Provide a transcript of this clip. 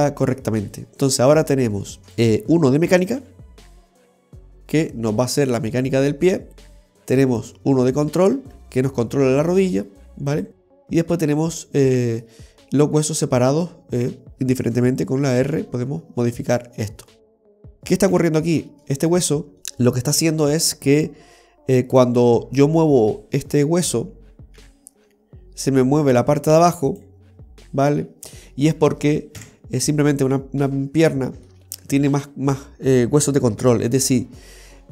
correctamente. Entonces ahora tenemos uno de mecánica, que nos va a hacer la mecánica del pie. Tenemos uno de control, que nos controla la rodilla, ¿vale? Y después tenemos los huesos separados indiferentemente. Con la R podemos modificar esto. ¿Qué está ocurriendo aquí? Este hueso lo que está haciendo es que cuando yo muevo este hueso, se me mueve la parte de abajo, ¿vale? Y es porque simplemente una pierna tiene más huesos de control. Es decir,